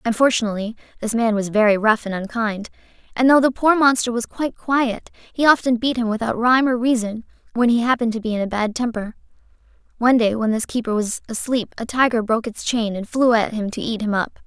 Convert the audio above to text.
Unfortunately, this man was very rough and unkind, and though the poor monster was quite quiet, he often beat him without rhyme or reason when he happened to be in a bad temper. One day, when this keeper was asleep, a tiger broke its chain and flew at him to eat him up.